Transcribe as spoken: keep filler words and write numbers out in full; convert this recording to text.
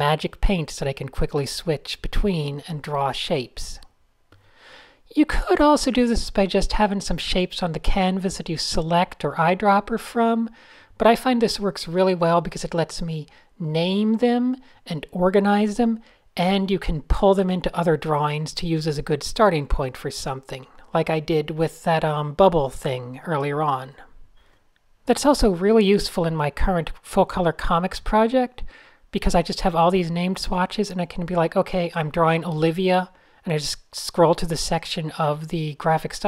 magic paint so that I can quickly switch between and draw shapes. You could also do this by just having some shapes on the canvas that you select or eyedropper from, but I find this works really well because it lets me name them and organize them, and you can pull them into other drawings to use as a good starting point for something, like I did with that um, bubble thing earlier on. That's also really useful in my current full-color comics project, because I just have all these named swatches and I can be like, okay, I'm drawing Olivia, and I just scroll to the section of the graphic style